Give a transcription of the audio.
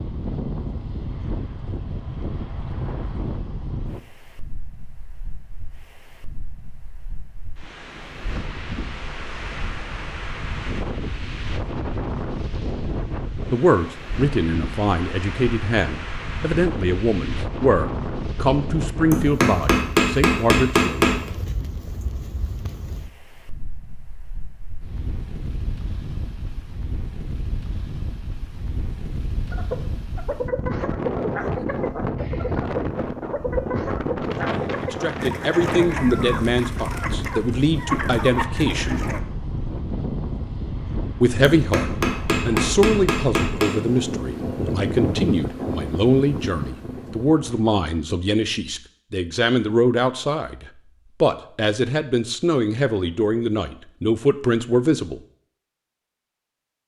The words, written in a fine, educated hand, evidently a woman's, were, "Come to Springfield by St. Margaret's Road." Extracted everything from the dead man's pockets that would lead to identification. With heavy heart, and sorely puzzled over the mystery, I continued my lonely journey towards the mines of Yenishishk. They examined the road outside, but as it had been snowing heavily during the night, no footprints were visible.